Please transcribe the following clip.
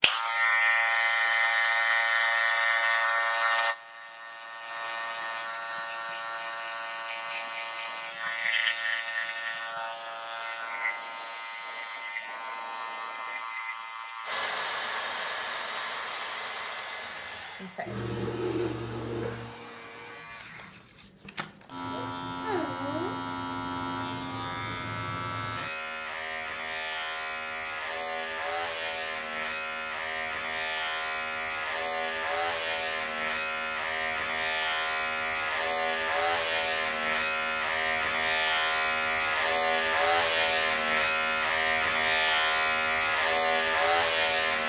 Okay.